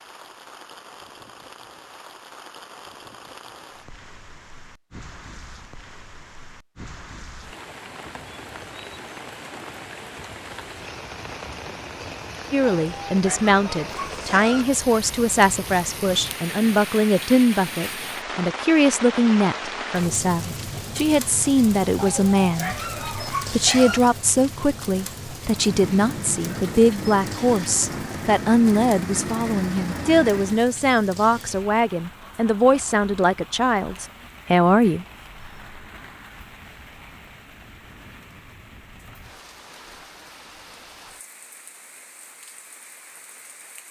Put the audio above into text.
Eerily and dismounted, tying his horse to a sassafras bush and unbuckling a tin bucket and a curious-looking net from his saddle. She had seen that it was a man, but she had dropped so quickly that she did not see the big black horse that unled was following him. Still there was no sound of ox or wagon, and the voice sounded like a child's. "How are you?"